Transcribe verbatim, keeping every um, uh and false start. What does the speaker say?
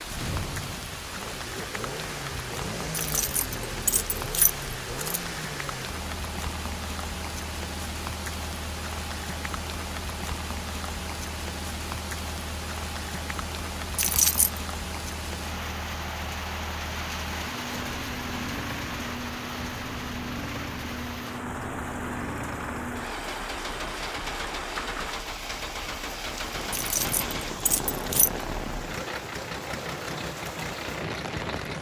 (no speech)